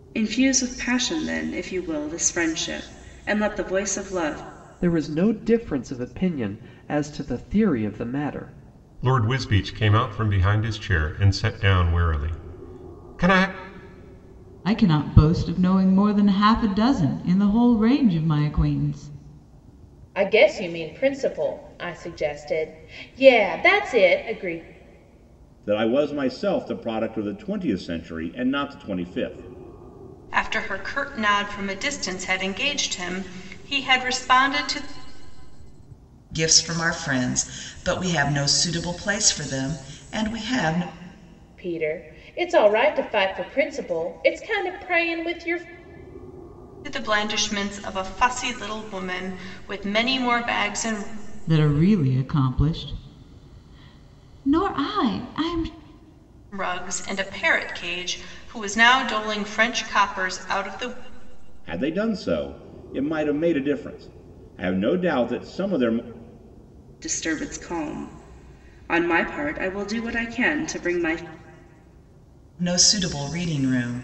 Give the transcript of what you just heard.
Infuse with passion, then, if you will, this friendship, and let the voice of love... There was no difference of opinion as to the theory of the matter. Lord Wisbeach came out from behind his chair and sat down wearily. I cannot boast of knowing more than half a dozen in the whole range of my acquaintance. I guess you mean principal, I suggested. Yeah, that's it, agreed. That I was myself the product of the 20th century and not the 25th. After her curt nod from a distance had engaged him, he had responded to gifts from our friends, but we have no suitable place for them, and we have no... Peter, it's all right to fight for principle. It's kind of praying with your... The blandishments of a fussy little woman with many more bags and... that are really accomplished. Nor I'm... rugs and a parrot cage, who was now doling French coppers out of the... Had they done so, it might have made a difference. I have no doubt that some of their... disturb its calm. On my part, I will do what I can to bring my... No suitable reading room.